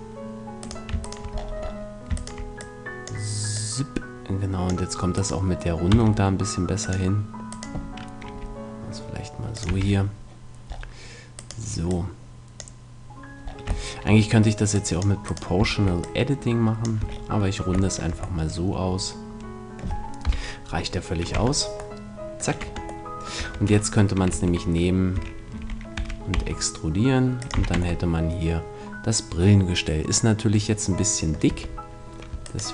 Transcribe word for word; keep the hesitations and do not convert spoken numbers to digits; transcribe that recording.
Genau, und jetzt kommt das auch mit der Rundung da ein bisschen besser hin. Also vielleicht mal so hier. So. Eigentlich könnte ich das jetzt hier auch mit Proportional Editing machen, aber ich runde es einfach mal so aus. Reicht ja völlig aus. Zack. Und jetzt könnte man es nämlich nehmen und extrudieren und dann hätte man hier das Brillengestell. Ist natürlich jetzt ein bisschen dick.